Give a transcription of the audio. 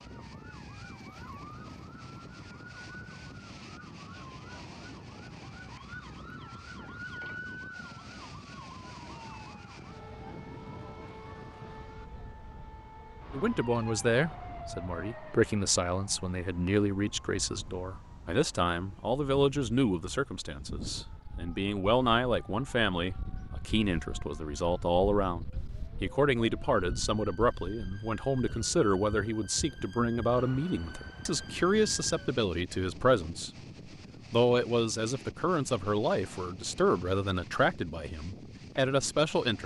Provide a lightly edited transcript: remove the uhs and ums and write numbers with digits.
The Winterborn was there, said Marty, breaking the silence when they had nearly reached Grace's door. By this time, all the villagers knew of the circumstances, and being well-nigh like one family, a keen interest was the result all around. He accordingly departed somewhat abruptly and went home to consider whether he would seek to bring about a meeting with her. Grace's curious susceptibility to his presence, though it was as if the currents of her life were disturbed rather than attracted by him, added a special interest